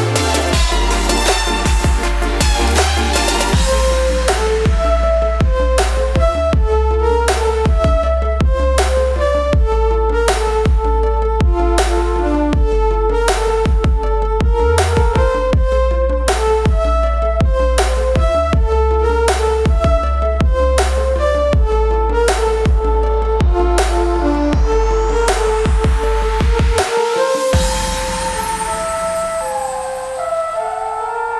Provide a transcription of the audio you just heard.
(no speech)